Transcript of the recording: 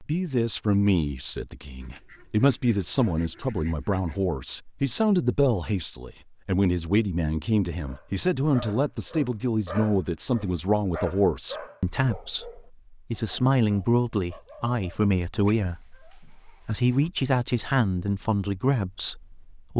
"Be this from me," said the King. "It must be that some one is troubling my brown horse." He sounded the bell hastily, and when his waiting man came to him, he said to him to let the stable gillies know that something was wrong with the horse. Tabbs is a smiling broadly, eye from ear to ear, as he reaches out his hand and fondly grabs,